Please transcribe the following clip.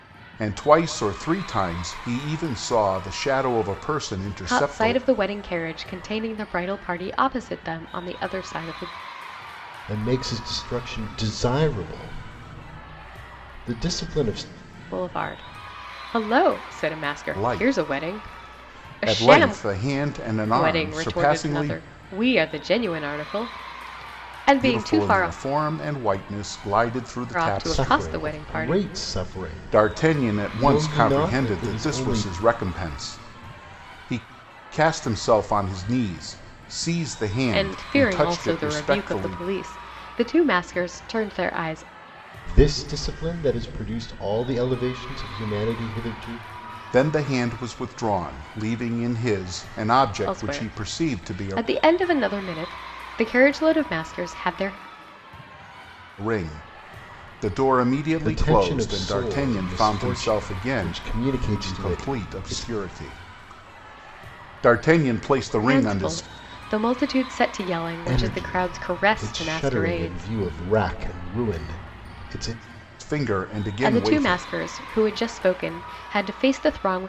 And twice or 3 times he even saw the shadow of a person intercept. Caught sight of the wedding carriage containing the bridal party opposite them on the other side of the... and makes its destruction desirable. The discipline of... Boulevard. Hello, said a masker. Light. Here's a wedding. At length, a hand and an arm, wedding, surpassingly... Another. We are the genuine article. And being too far off, form and whiteness glided through the tapestry to accost the wedding party. Great suffering. D'Artagnan at once comprehended that this was his recompense. He cast himself on his knees, seized the hand, and fearing also the rebuke of the police, the 2 maskers turned their eyes. This discipline that has produced all the elevations of humanity hitherto. Then the hand was withdrawn, leaving in his an object elsewhere, which he perceived to be a... At the end of another minute, the carriage load of maskers had their ring. The door immediately closed, and D'Artagnan found himself again in complete obscurity. D'Artagnan placed the ring on his... The multitude set to yelling, which is the crowd's caress to masquerade. In view of rack and ruin. Its finger and again. And the 2 maskers, who had just spoken, had to face the throng.